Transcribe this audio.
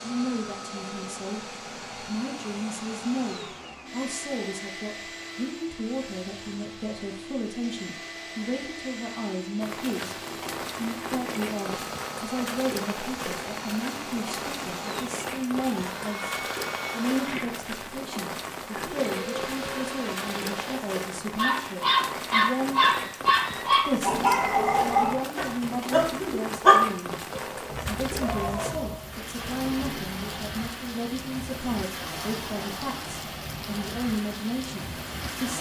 I know that tells me so. My dream says no. Our souls have got moving toward her that we might get her full attention. We waited till her eyes met his. And quietly asked, as I read in her papers, that her magical instructor had this same name as the name of expectation, the thrill which comes to us all under the shadow of the supernatural. And when this, the one that we never took the rest of the room, I did something myself, but supplying nothing which had not already been supplied both by the facts and his own imagination.